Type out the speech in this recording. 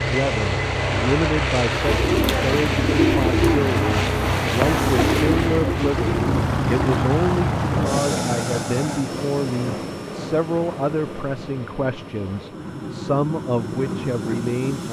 11. Limited by Section K possibility. Life was singular affliction. It was only because I had then before me several other pressing questions, some of which have remained